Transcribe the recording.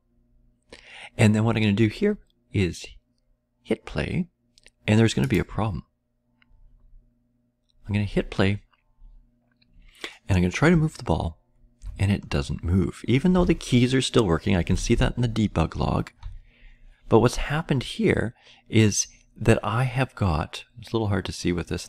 And then what I'm going to do here is hit play, and there's going to be a problem. I'm going to hit play, and I'm going to try to move the ball, and it doesn't move. Even though the keys are still working, I can see that in the debug log. But what's happened here is that I have got, it's a little hard to see with this,